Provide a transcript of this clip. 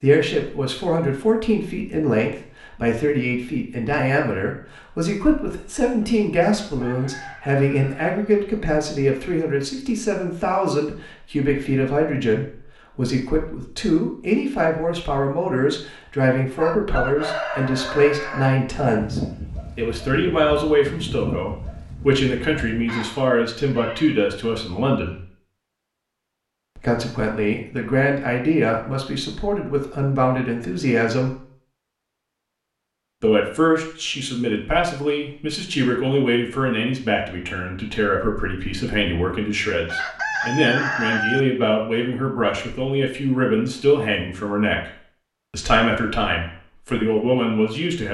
The airship was 414 feet in length by 38 feet in diameter, was equipped with 17 gas balloons having an aggregate capacity of 367,000 cubic feet of hydrogen, was equipped with 2 85 horsepower motors driving 4 propellers and displaced 9 tons. It was 30 miles away from Stokoe, which in the country means as far as Timbuktu does to us in London. Consequently, the grand idea must be supported with unbounded enthusiasm. Though at first she submitted passively, Mrs. Cheebrick only waited for Annie's back to be turned to tear up her pretty piece of handiwork into shreds, and then ran gaily about waving her brush with only a few ribbons still hanging from her neck. As time after time, for the old woman was used to